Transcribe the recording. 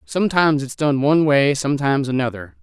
Sometimes it's done one way, sometimes another.